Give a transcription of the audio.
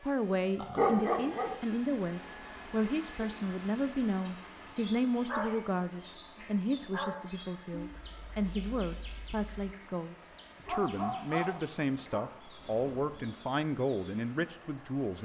Far away, in the east and in the west, where his person would never be known, his name was to be regarded, and his wishes to be fulfilled, and his word passed like gold. A turban made of the same stuff, all worked in fine gold and enriched with jewels